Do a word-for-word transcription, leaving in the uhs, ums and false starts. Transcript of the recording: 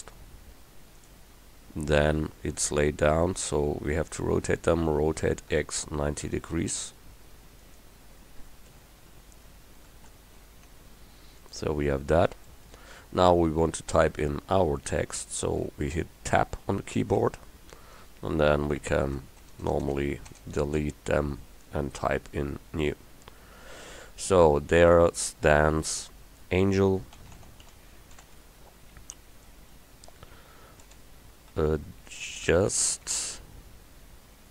then it's laid down, so we have to rotate them. Rotate X ninety degrees. So we have that. Now we want to type in our text, so we hit tab on the keyboard, and then we can normally delete them and type in new. So there stands Angel uh, just